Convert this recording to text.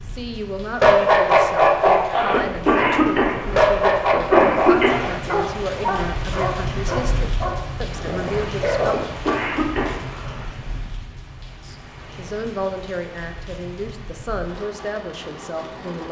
See, you will not live for yourself, but time and eventually this will be for the consequences. You are ignorant of your country's history. Lipson revealed your discovery. His own voluntary act had induced the son to establish himself in the